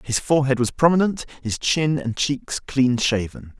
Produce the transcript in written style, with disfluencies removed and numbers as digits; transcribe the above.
His forehead was prominent, his chin and cheeks clean-shaven.